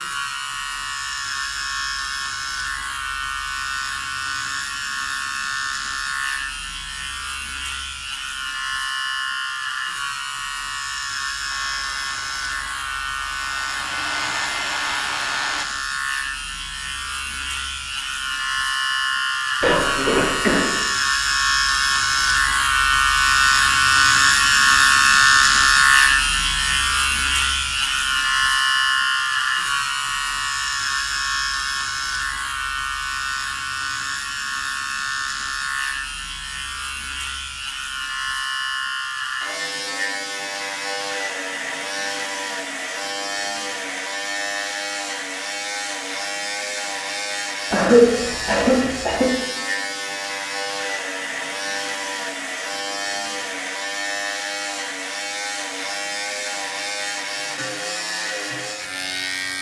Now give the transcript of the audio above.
(no speech)